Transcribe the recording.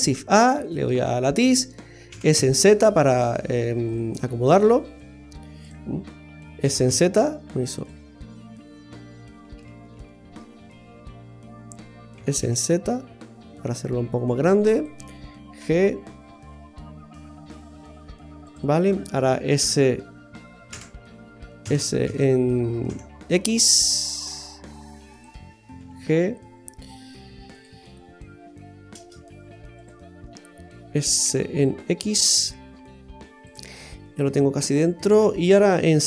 Shift A, le doy a la TIS, S en Z para acomodarlo, S en Z, eso. S en Z para hacerlo un poco más grande, G, vale, ahora S en X, G, S en X, ya lo tengo casi dentro, y ahora en